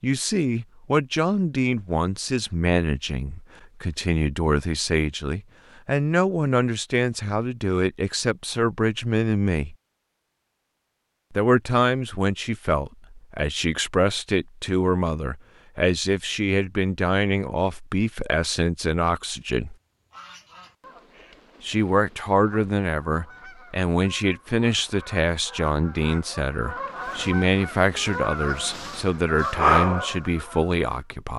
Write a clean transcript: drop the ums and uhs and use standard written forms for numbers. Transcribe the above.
You see, what John Dean wants is managing, continued Dorothy sagely, and no one understands how to do it except Sir Bridgman and me. There were times when she felt, as she expressed it to her mother, as if she had been dining off beef essence and oxygen. She worked harder than ever, and when she had finished the task John Dean set her, she manufactured others so that her time should be fully occupied.